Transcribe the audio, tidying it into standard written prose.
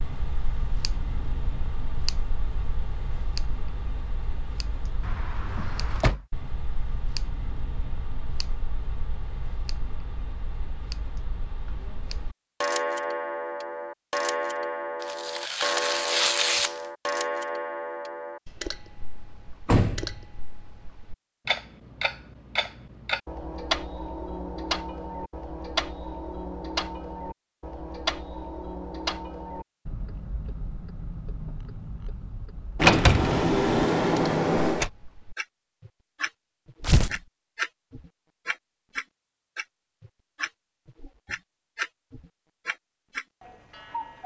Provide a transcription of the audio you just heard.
(no speech)